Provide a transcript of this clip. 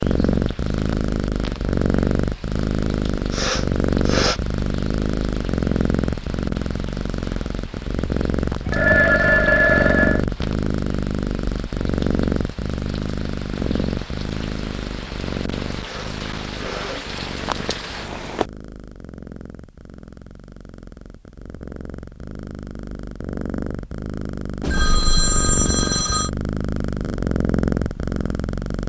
(no speech)